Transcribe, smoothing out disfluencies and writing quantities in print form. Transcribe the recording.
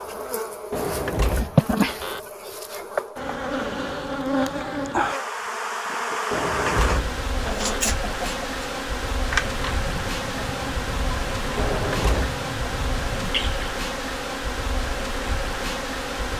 (no speech)